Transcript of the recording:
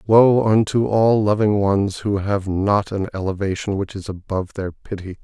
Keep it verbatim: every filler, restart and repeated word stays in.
Woe unto all loving ones who have not an elevation which is above their pity.